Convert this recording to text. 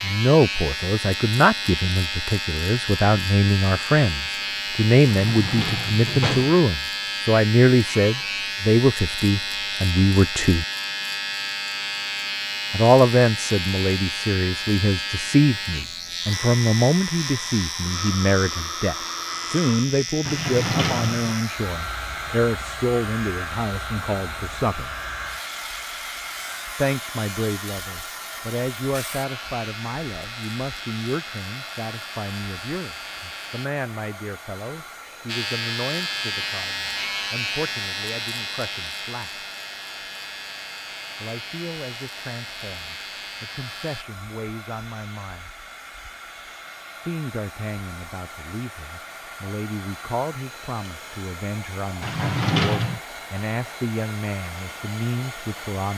No, Porthos, I could not give him his particulars without naming our friends. To name them would be to commit them to ruin. So I merely said they were 50 and we were 2. At all events, said Milady seriously, he has deceived me, and from the moment he deceived me, he merited death. Soon they pulled the ship up on their own shore. Harris strolled into his house and called for supper. Thanks, my brave lover, but as you are satisfied of my love, you must in your turn satisfy me of yours. The man, my dear fellow, he was an annoyance to the Cardinal. Unfortunately, I didn't crush him flat. Well, I feel as if transformed. A confession weighs on my mind. Seeing D'Artagnan about to leave her, Milady recalled his promise to avenge her on the Count of Orleans, and asked the young man if the means which were on